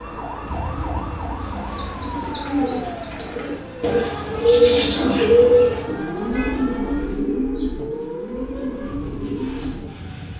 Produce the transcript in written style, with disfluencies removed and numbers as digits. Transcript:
(no speech)